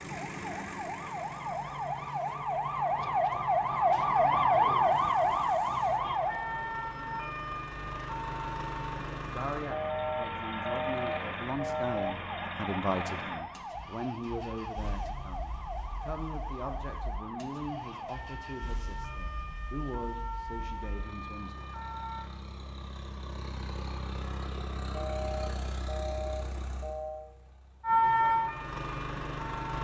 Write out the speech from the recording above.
Daria Blonskaya had invited him, when he was over there, to come with the object of renewing his offer to her sister, who would, so she bade him to enter.